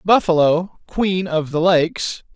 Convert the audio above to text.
Buffalo, Queen of the Lakes,